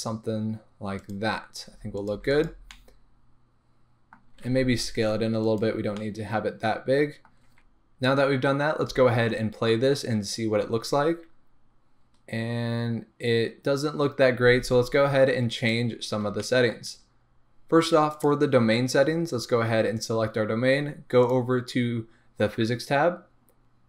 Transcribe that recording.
something like that. I think will look good. And maybe scale it in a little bit. We don't need to have it that big. Now that we've done that, let's go ahead and play this and see what it looks like. And it doesn't look that great, so let's go ahead and change some of the settings. First off, for the domain settings, let's go ahead and select our domain, go over to the physics tab,